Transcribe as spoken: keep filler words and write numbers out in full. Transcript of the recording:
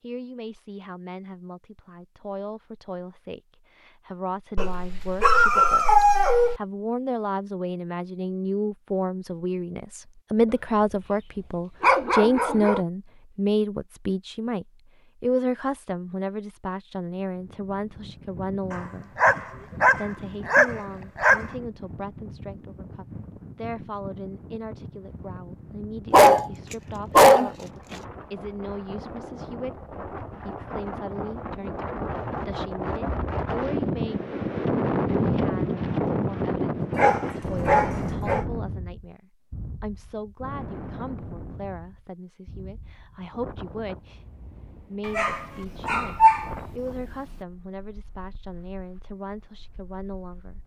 Here you may see how men have multiplied toil for toil's sake, have wrought to devise work to the first, have worn their lives away in imagining new forms of weariness. Amid the crowds of work people, Jane Snowdon made what speed she might. It was her custom, whenever dispatched on an errand, to run till she could run no longer, then to hasten along, panting until breath and strength overcovered. There followed an inarticulate growl, and immediately he stripped off his short overcoat. "Is it no use, Missus Hewitt?" he exclaimed suddenly, turning to her. "Does she need it?" Or you may hand to form evidence that this toil was intolerable as a nightmare. "I'm so glad you've come before Clara," said Missus Hewitt. "I hoped you would." Made what speed she might. It was her custom, whenever dispatched on an errand, to run till she could run no longer,